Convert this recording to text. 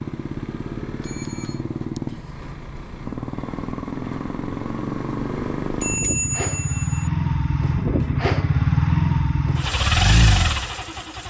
(no speech)